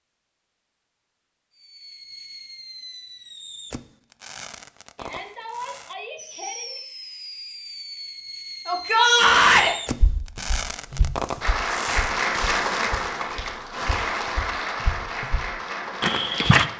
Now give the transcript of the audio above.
Are you kidding me? Oh God!